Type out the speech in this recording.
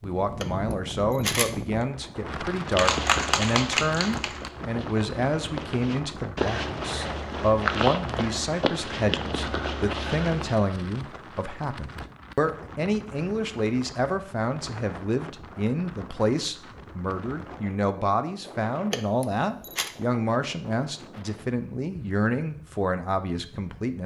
We walked a mile or so until it began to get pretty dark, and then turned, and it was as we came into the blackness of one of these cypress hedges the thing I'm telling you of happened. Were any English ladies ever found to have lived in the place murdered? You know, bodies found and all that? Young Martian asked diffidently, yearning for an obvious completeness.